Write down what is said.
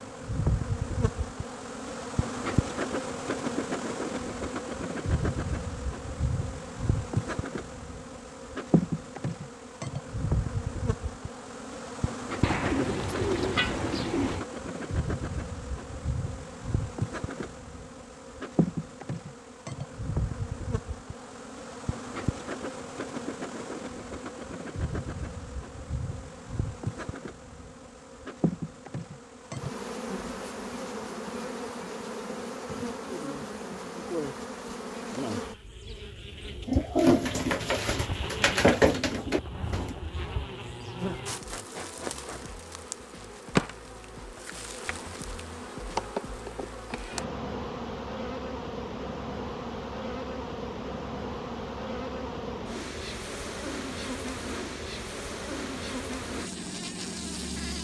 (no speech)